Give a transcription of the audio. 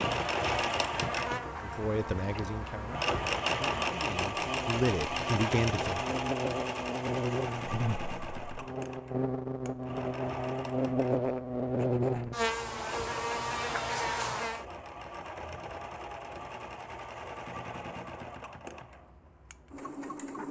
Boy at the magazine counter lit it and began to drink it.